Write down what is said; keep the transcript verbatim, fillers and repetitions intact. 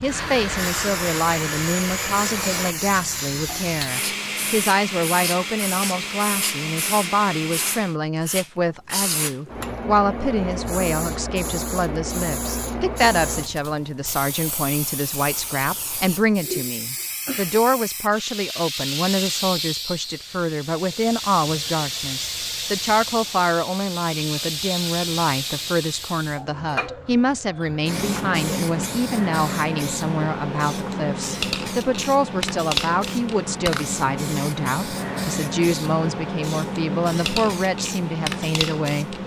His face in the silver light of the moon looked positively ghastly with terror. His eyes were wide open and almost glassy, and his whole body was trembling as if with ague, while a piteous wail escaped his bloodless lips. "Pick that up," said Chauvelin to the sergeant, pointing to this white scrap, "and bring it to me." The door was partially open. One of the soldiers pushed it further, but within all was darkness, the charcoal fire only lighting with a dim red light the furthest corner of the hut. He must have remained behind and was even now hiding somewhere about the cliffs. The patrols were still about. He would still be sighted, no doubt, as the Jew's moans became more feeble and the poor wretch seemed to have fainted away.